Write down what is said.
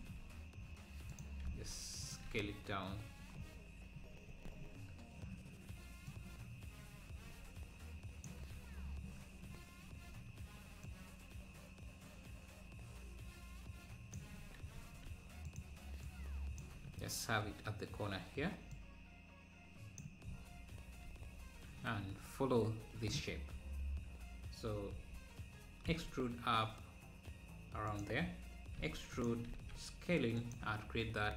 Just scale it down. Just have it at the corner here and follow this shape. So extrude up around there, extrude, scaling, and create that